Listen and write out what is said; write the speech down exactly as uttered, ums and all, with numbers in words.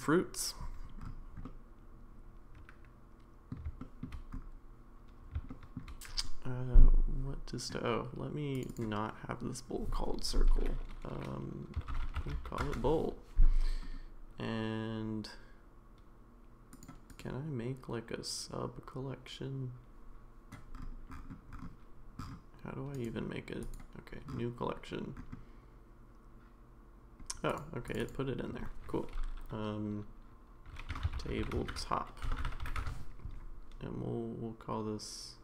fruits. Uh, what does oh let me not have this bowl called circle. Um, we'll call it bowl. And can I make like a sub collection? How do I even make it? Okay, new collection. Oh, okay, it put it in there. Cool. Um, tabletop, and we'll we'll call this